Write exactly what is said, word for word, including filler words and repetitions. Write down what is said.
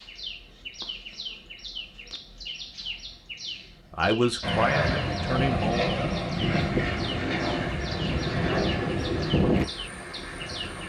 I was quietly returning home.